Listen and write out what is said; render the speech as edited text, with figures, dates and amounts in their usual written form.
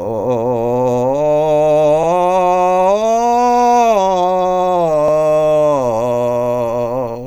(no speech)